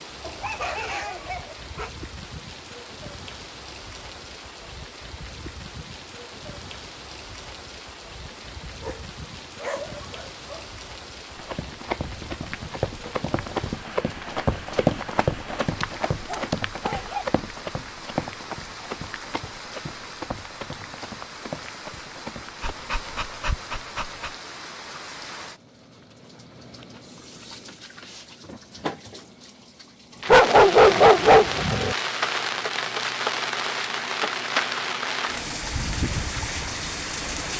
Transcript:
(no speech)